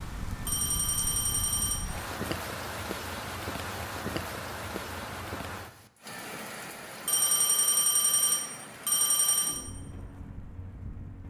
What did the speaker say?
(no speech)